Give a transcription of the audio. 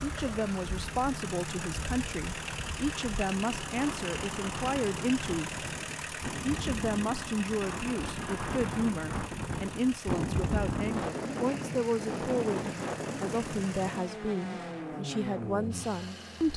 Each of them was responsible to his country. Each of them must answer if inquired into. Each of them must endure abuse with good humor, and insolence without anger. Once there was a poor widow, as often there has been, and she had one son.